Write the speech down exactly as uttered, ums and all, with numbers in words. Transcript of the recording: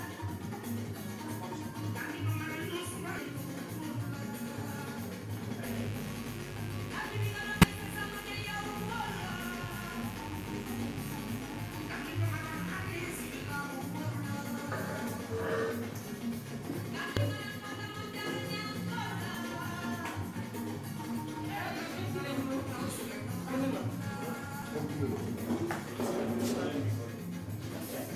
(no speech)